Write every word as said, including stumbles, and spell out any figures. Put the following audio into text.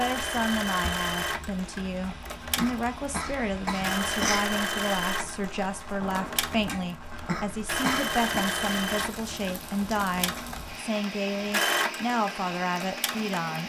better son than I have been to you." In the reckless spirit of the man surviving to the last, Sir Jasper laughed faintly as he seemed to beckon some invisible shape and died, saying gaily, "Now, Father Abbot, read on.